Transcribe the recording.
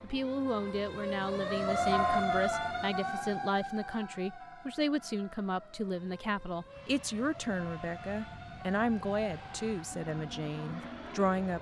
The people who owned it were now living the same cumbrous, magnificent life in the country, which they would soon come up to live in the capital. "It's your turn, Rebecca, and I'm glad, too," said Emma Jane, drawing up